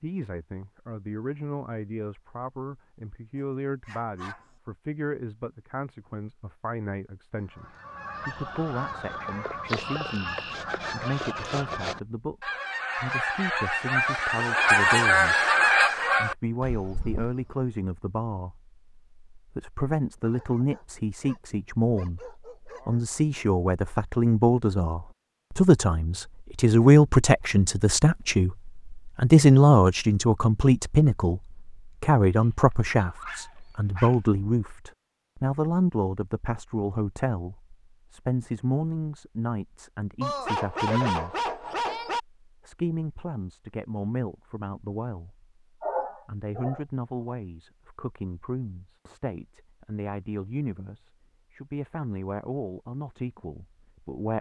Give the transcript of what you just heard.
These, I think, are the original ideas proper and peculiar to body, for figure is but the consequence of finite extension. You could call that section the seasons, and make it the first part of the book. And the scooter sings his carols to the dawn, and bewails the early closing of the bar, that prevents the little nips he seeks each morn, on the seashore where the fatling boulders are. At other times, it is a real protection to the statue, and is enlarged into a complete pinnacle, carried on proper shafts, and boldly roofed. Now the landlord of the Pastoral Hotel spends his mornings, nights, and eats his afternoons, scheming plans to get more milk from out the well, and 100 novel ways of cooking prunes. State and the ideal universe should be a family where all are not equal, but where